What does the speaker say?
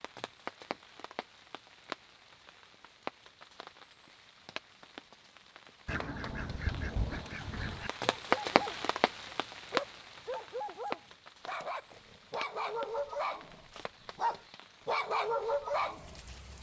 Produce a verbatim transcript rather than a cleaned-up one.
(no speech)